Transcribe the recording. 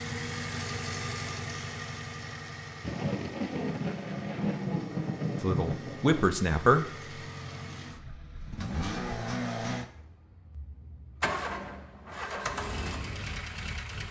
Little whippersnapper.